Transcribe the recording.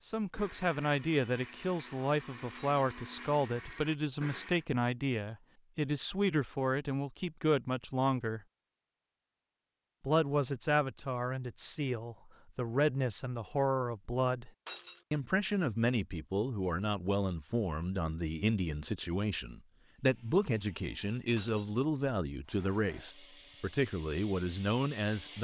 Some cooks have an idea that it kills the life of a flower to scald it, but it is a mistaken idea. It is sweeter for it and will keep good much longer. Blood was its avatar and its seal, the redness and the horror of blood. The impression of many people who are not well informed on the Indian situation, that book education is of little value to the race, particularly what is known as